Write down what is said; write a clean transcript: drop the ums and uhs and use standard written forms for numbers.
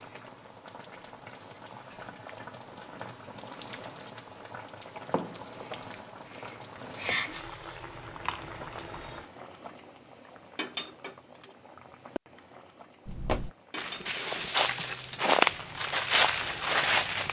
(no speech)